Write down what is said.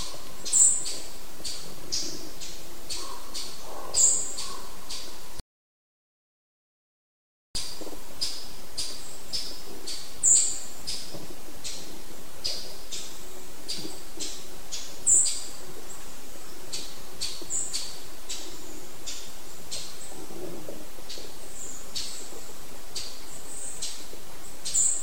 (no speech)